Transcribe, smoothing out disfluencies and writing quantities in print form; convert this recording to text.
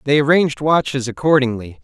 They arranged watches accordingly,